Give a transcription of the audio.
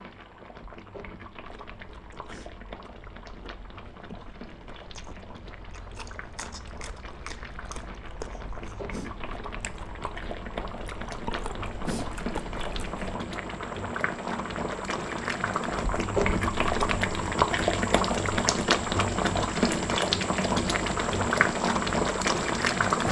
(no speech)